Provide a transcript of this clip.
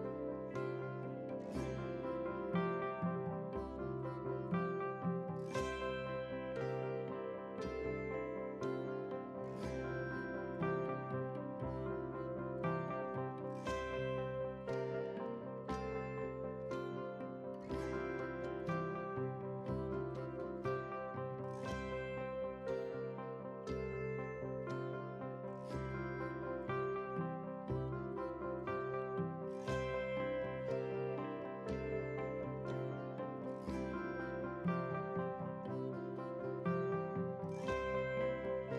(no speech)